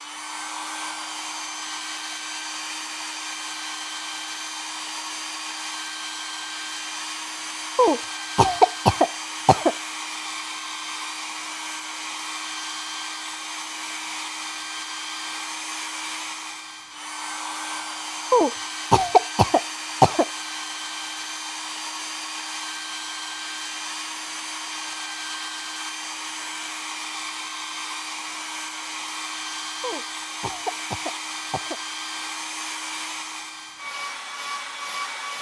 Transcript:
(no speech)